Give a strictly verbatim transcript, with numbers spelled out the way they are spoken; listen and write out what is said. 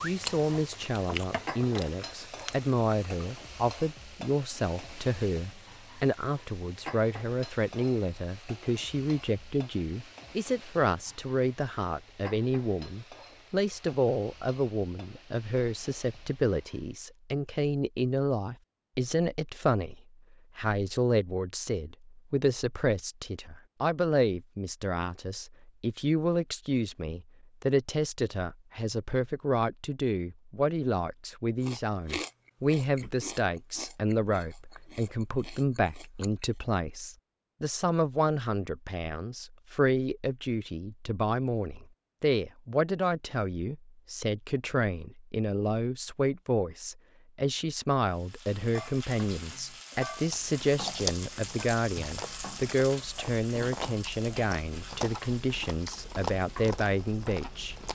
You saw Miss Challoner in Lenox, admired her, offered yourself to her, and afterwards wrote her a threatening letter because she rejected you. Is it for us to read the heart of any woman, least of all of a woman of her susceptibilities and keen inner life? Isn't it funny?" Hazel Edwards said, with a suppressed titter. "I believe, Mister Artis, if you will excuse me, that a testator has a perfect right to do what he likes with his own. We have the stakes and the rope, and can put them back into place. The sum of one hundred pounds, free of duty, to buy mourning." "There, what did I tell you?" said Katrine, in a low, sweet voice, as she smiled at her companions. At this suggestion of the Guardian, the girls turned their attention again to the conditions about their bathing beach.